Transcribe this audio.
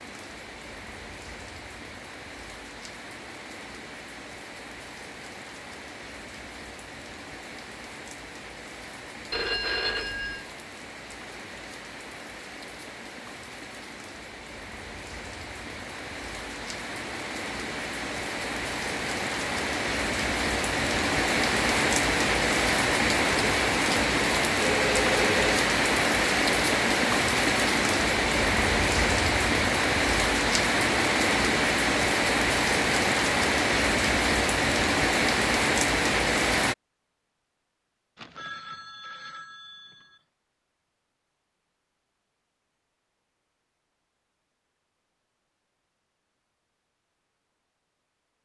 (no speech)